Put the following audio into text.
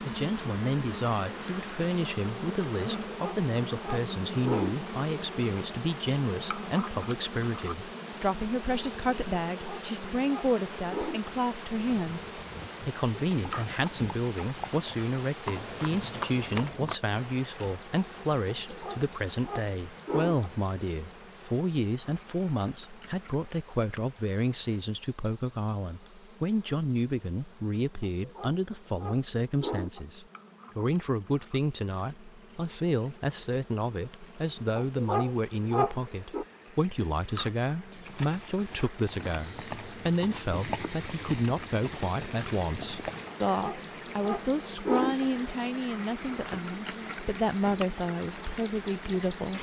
The gentleman then desired he would furnish him with a list of the names of persons he knew by experience to be generous and public-spirited. Dropping her precious carpet bag, she sprang forward a step and clasped her hands. A convenient and handsome building was soon erected. The institution was found useful and flourished to the present day. Well, my dear, 4 years and 4 months had brought their quota of varying seasons to Pocock Island, when John Newbigin reappeared under the following circumstances. You're in for a good thing tonight. I feel as certain of it as though the money were in your pocket. Won't you light a cigar? Mountjoy took the cigar, and then felt that he could not go quite at once. God, I was so scrawny and tiny and nothing but ugly, but that mother thought I was perfectly beautiful.